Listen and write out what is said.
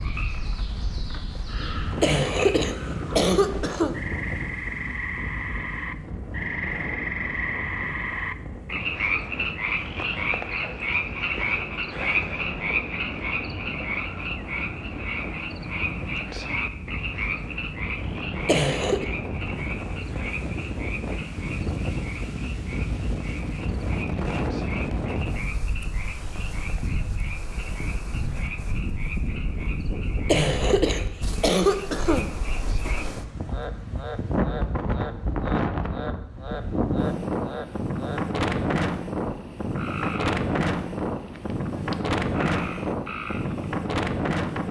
(no speech)